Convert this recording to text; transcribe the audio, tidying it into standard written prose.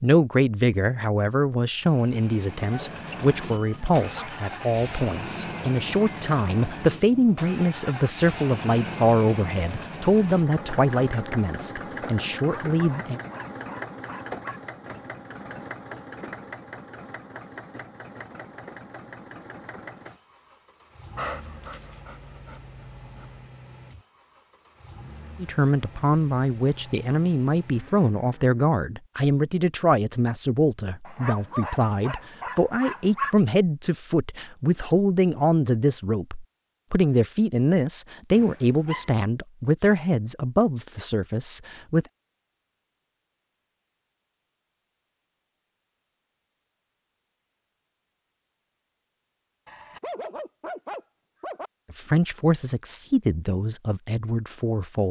No great vigor, however, was shown in these attempts, which were repulsed at all points. In a short time, the fading brightness of the circle of light far overhead told them that twilight had commenced, and shortly determined upon by which the enemy might be thrown off their guard. "I am ready to try it, Master Walter," Ralph replied, "for I ache from head to foot with holding on to this rope." Putting their feet in this, they were able to stand with their heads above the surface with French forces exceeded those of Edward fourfold.